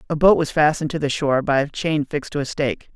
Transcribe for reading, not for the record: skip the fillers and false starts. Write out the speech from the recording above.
A boat was fastened to the shore by a chain fixed to a stake.